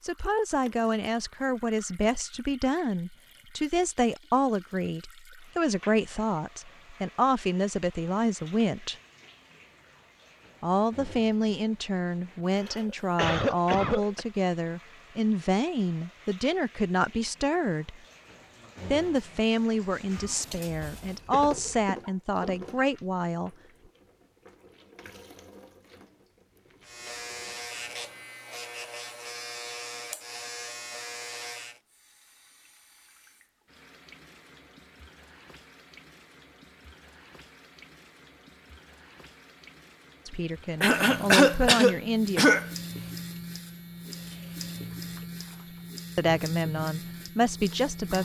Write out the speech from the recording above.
Suppose I go and ask her what is best to be done." To this they all agreed. It was a great thought, and off Elizabeth Eliza went. All the family in turn went and tried, all pulled together. In vain. The dinner could not be stirred. Then the family were in despair, and all sat and thought a great while. Peterkin, only put on your India. Said Agamemnon, must be just above